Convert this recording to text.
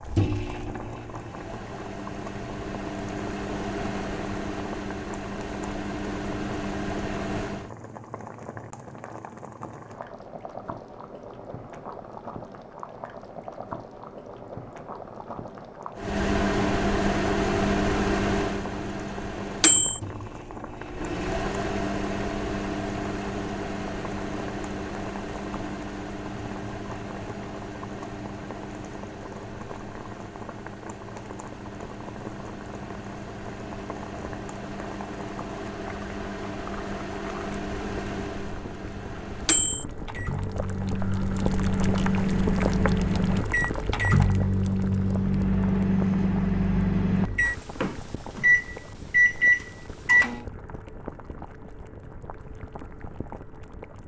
(no speech)